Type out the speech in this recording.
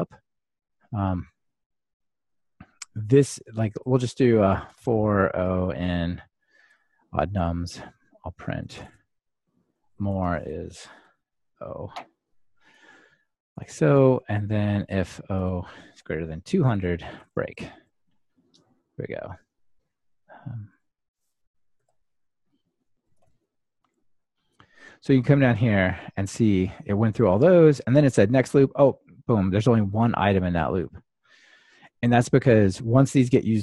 This, like, we'll just do 4O in odd nums. I'll print more is O, like so. And then if O is greater than 200, break. Here we go. So you can come down here and see it went through all those, and then it said next loop. Oh, boom, there's only one item in that loop. And that's because once these get used